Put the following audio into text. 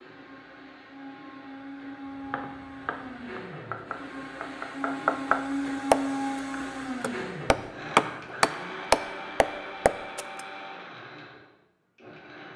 (no speech)